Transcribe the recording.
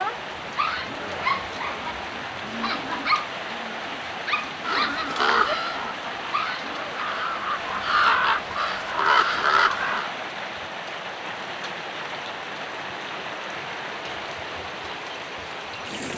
(no speech)